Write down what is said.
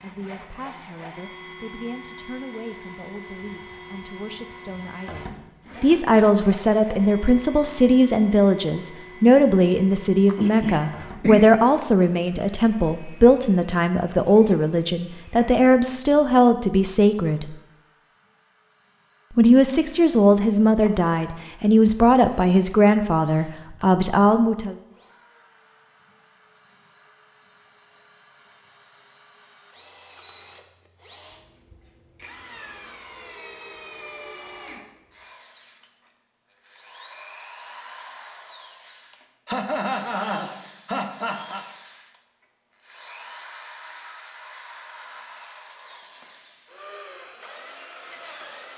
As the years passed, however, they began to turn away from the old beliefs and to worship stone idols. These idols were set up in their principal cities and villages, notably in the city of Mecca, where there also remained a temple built in the time of the older religion that the Arabs still held to be sacred. When he was 6 years old, his mother died, and he was brought up by his grandfather, Abd al-Muttalib.